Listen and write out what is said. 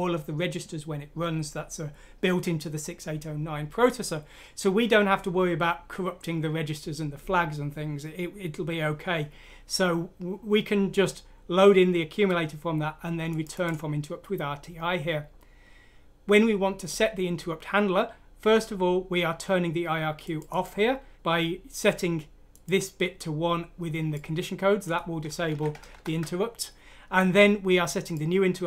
all of the registers when it runs. That's built into the 6809 processor. So we don't have to worry about corrupting the registers and the flags and things. It'll be okay. So we can just load in the accumulator from that and then return from interrupt with RTI here. When we want to set the interrupt handler, first of all, we are turning the IRQ off here by setting this bit to 1 within the condition codes. That will disable the interrupt. And then we are setting the new interrupt